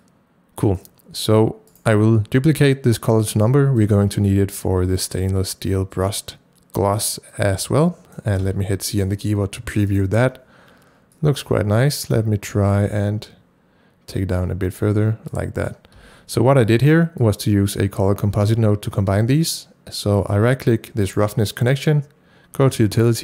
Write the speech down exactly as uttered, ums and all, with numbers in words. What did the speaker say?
Cool. So I will duplicate this color to number. We're going to need it for the stainless steel brushed gloss as well. And let me hit C on the keyboard to preview that. Looks quite nice. Let me try and take it down a bit further like that. So what I did here was to use a color composite node to combine these. So I right click this roughness connection, go to utility